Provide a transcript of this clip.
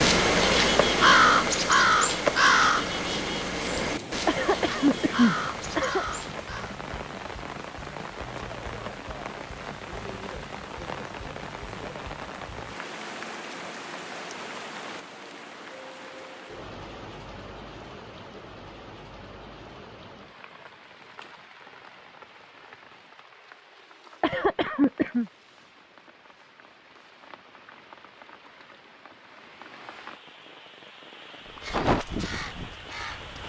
(no speech)